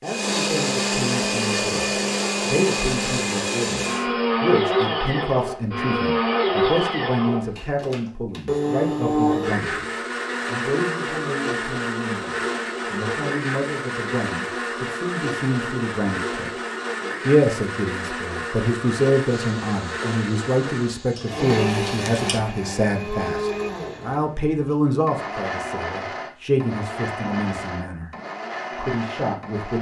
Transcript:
As independent communities, they obtained which, in Pencroft's entreaty, were hoisted by means of tackle and pulleys right up into the gun. The blades became between the windows, and the tiny muzzles of the guns could soon be seen through the granite pit. Yes, said Gideon Spilett, but his reserve does him honor, and it is right to respect the feeling which he has about his sad past. I'll pay the villains off, cried the sailor, shaking his fist in a menacing manner. Pretty shot with which